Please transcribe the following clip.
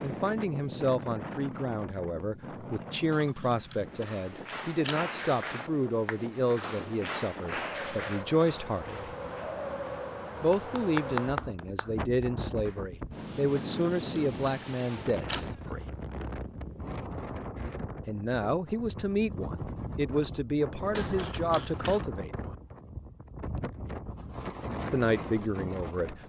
and finding himself on free ground, however, with cheering prospects ahead, he did not stop to brood over the ills that he had suffered, but rejoiced heartily. Both believed in nothing as they did in slavery. They would sooner see a black man dead than free. And now he was to meet one. It was to be a part of his job to cultivate one. The night figuring over it,